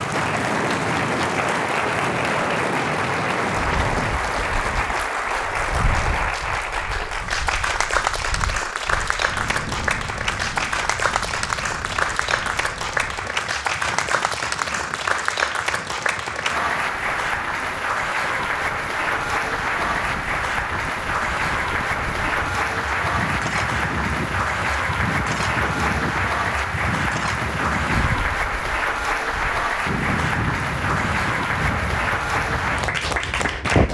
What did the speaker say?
(no speech)